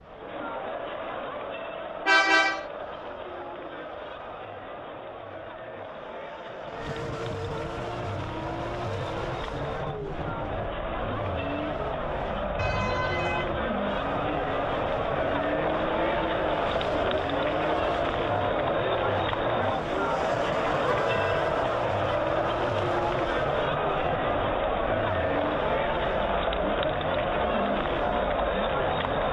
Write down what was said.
(no speech)